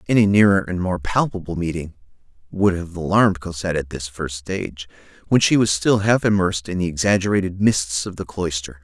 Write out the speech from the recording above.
Any nearer and more palpable meeting would have alarmed Cosette at this first stage, when she was still half immersed in the exaggerated mists of the cloister.